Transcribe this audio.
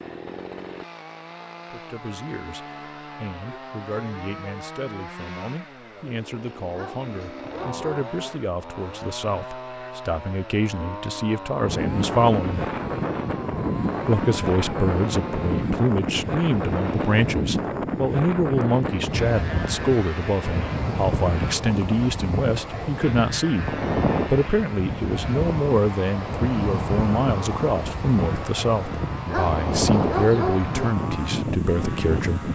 pricked up his ears, and, regarding the ape-man steadily for a moment, he answered the call of hunger and started briskly off towards the south, stopping occasionally to see if Tarzan was following. Raucous-voiced birds of brilliant plumage screamed among the branches, while innumerable monkeys chattered and scolded above him. How far it extended east and west he could not see, but apparently it was no more than 3 or 4 miles across from north to south. 'Seemed veritably eternities to Bertha Kircher.